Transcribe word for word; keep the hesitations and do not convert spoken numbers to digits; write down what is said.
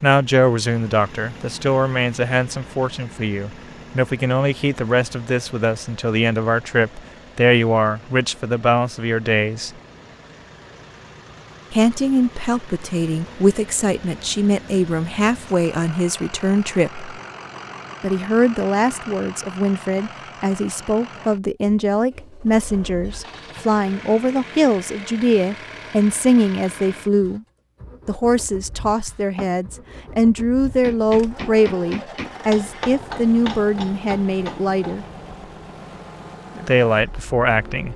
"Now, Joe," resumed the doctor, "there still remains a handsome fortune for you, and if we can only keep the rest of this with us until the end of our trip, there you are, rich for the balance of your days." Panting and palpitating with excitement, she met Abram halfway on his return trip. But he heard the last words of Winfried as he spoke of the angelic messengers flying over the hills of Judea and singing as they flew. The horses tossed their heads and drew their load bravely, as if the new burden had made it lighter. Daylight before acting.